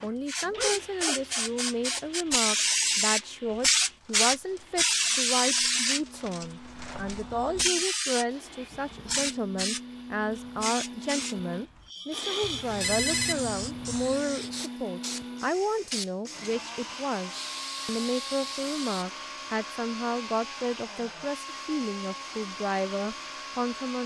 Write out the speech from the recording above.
Only some person in this room made a remark that short he wasn't fit to ride boots on, and with all due reference to such gentlemen as are gentlemen, Mr. Hoopdriver looked around for moral support. I want to know which it was, and the maker of the remark had somehow got rid of the oppressive feeling of Hoopdriver conformance.